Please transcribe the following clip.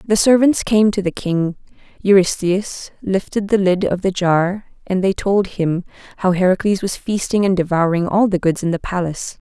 The servants came to the king. Eurystheus lifted the lid of the jar, and they told him how Heracles was feasting and devouring all the goods in the palace.